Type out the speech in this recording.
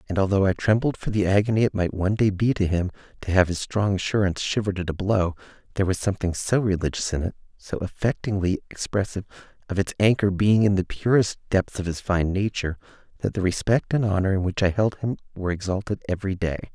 And although I trembled for the agony it might one day be to him to have his strong assurance shivered at a blow, there was something so religious in it, so affectingly expressive of its anchor being in the purest depths of his fine nature, that the respect and honor in which I held him were exalted every day.